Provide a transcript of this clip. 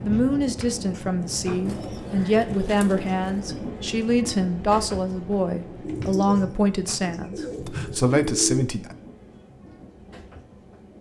The moon is distant from the sea, and yet with amber hands, she leads him, docile as a boy, along the pointed sands. So late as 79.